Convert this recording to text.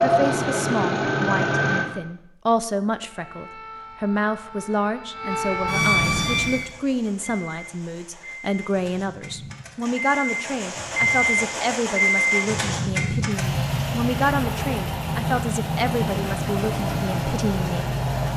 Her face was small, white and thin, also much freckled. Her mouth was large, and so were her eyes, which looked green in some lights and moods, and gray in others. When we got on the train, I felt as if everybody must be looking at me and pitying me.